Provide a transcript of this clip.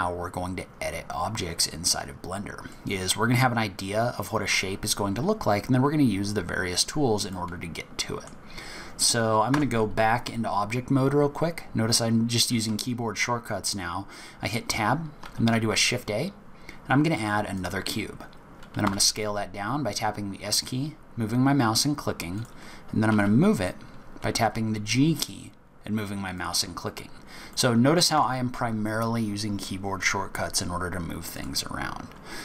how we're going to edit objects inside of Blender. Is we're going to have an idea of what a shape is going to look like, and then we're going to use the various tools in order to get to it. So I'm going to go back into object mode real quick. Notice I'm just using keyboard shortcuts now. I hit tab and then I do a Shift A, and I'm going to add another cube. Then I'm going to scale that down by tapping the S key, moving my mouse and clicking, and then I'm going to move it by tapping the G key and moving my mouse and clicking. So notice how I am primarily using keyboard shortcuts in order to move things around.